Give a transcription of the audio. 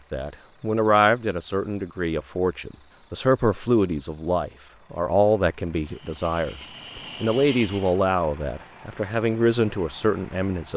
that, when arrived at a certain degree of fortune, the superfluities of life are all that can be desired, and the ladies will allow that, after having risen to a certain eminence